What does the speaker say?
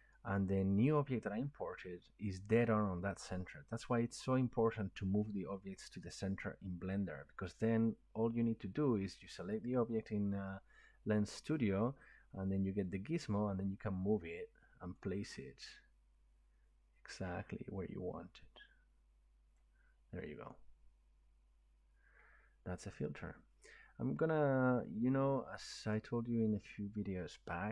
and the new object that I imported is dead on that center. That's why it's so important to move the objects to the center in Blender, because then all you need to do is you select the object in Lens Studio, and then you get the gizmo, and then you can move it and place it exactly where you want it. There you go. That's a filter. I'm gonna, as I told you in a few videos back,